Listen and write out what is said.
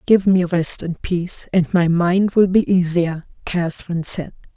Give me rest and peace, and my mind will be easier, Catherine said.